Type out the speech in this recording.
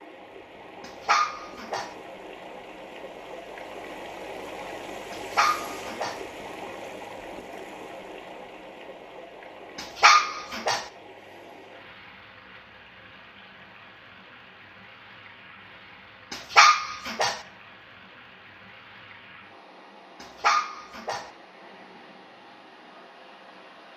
(no speech)